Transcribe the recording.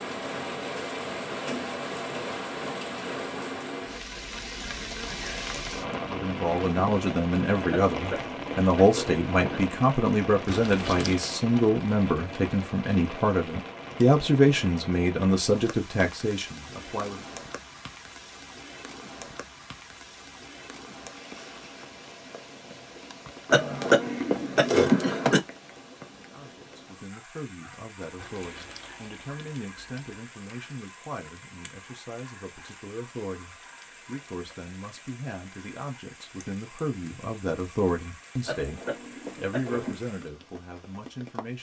Would involve a knowledge of them in every other, and the whole state might be competently represented by a single member taken from any part of it. The observations made on the subject of taxation apply with within the purview of that authority, in determining the extent of information required in the exercise of a particular authority. Recourse then must be had to the objects within the purview of that authority. Instead, every representative will have much information